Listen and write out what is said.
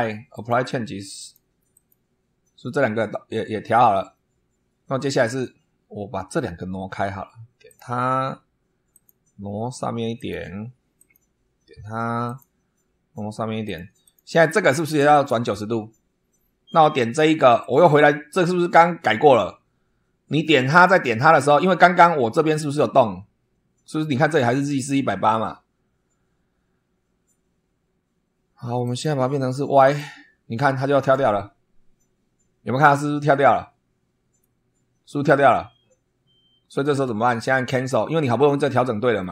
apply changes， 所以这两个也调好了。那接下来是我把这两个挪开好了，点它挪上面一点，点它挪上面一点。现在这个是不是也要转90度？那我点这一个，我又回来，这是不是刚改过了？你点它再点它的时候，因为刚刚我这边是不是有动？是不是你看这里还是 Z 是180嘛？好，我们现在把它变成是 Y， 你看它就要跳掉了。有没有看它是不是跳掉了？是不是跳掉了？所以这时候怎么办？现在 cancel， 因为你好不容易这调整对了嘛。